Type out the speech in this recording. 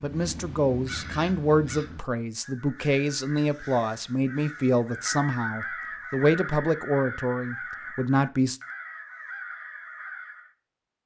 But Mr. Go's kind words of praise, the bouquets, and the applause made me feel that somehow the way to public oratory would not be